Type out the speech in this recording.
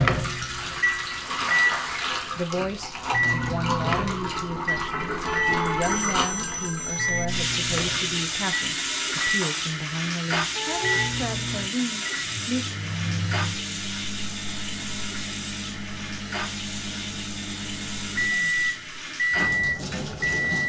The voice won a lot of media attention. The young man whom Ursula had supposed to be Catherine appeared from behind the leaf.